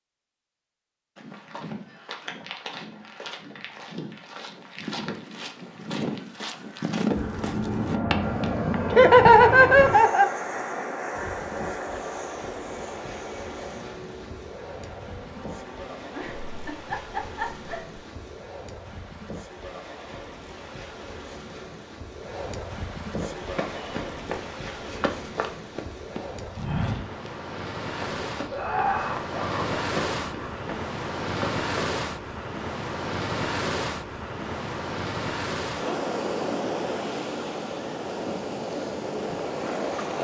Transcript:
(no speech)